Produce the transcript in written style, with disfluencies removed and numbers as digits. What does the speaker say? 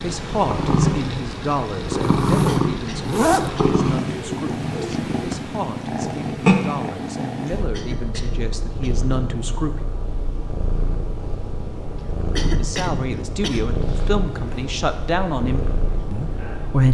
His heart is in his dollars and never even suggests His heart is in his dollars and Miller even suggests that he is none too scrupulous. His salary at the studio and the film company shut down on him